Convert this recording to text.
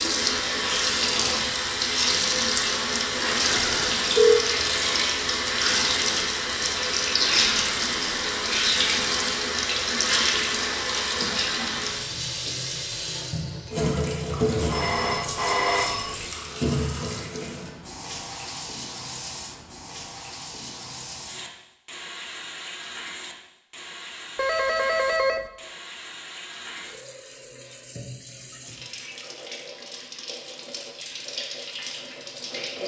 (no speech)